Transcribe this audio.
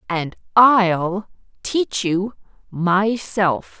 and I'll teach you myself.